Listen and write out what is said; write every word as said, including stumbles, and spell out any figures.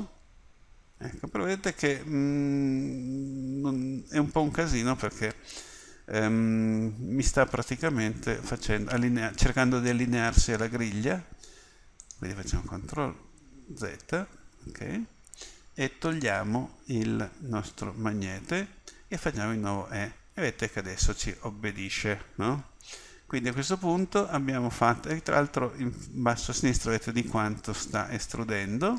Ecco, però vedete che mm, non, è un po' un casino perché um, mi sta praticamente facendo, cercando di allinearsi alla griglia. Quindi facciamo control Z, ok, e togliamo il nostro magnete e facciamo di nuovo E. E vedete che adesso ci obbedisce, no? Quindi a questo punto abbiamo fatto, e tra l'altro in basso a sinistra vedete di quanto sta estrudendo,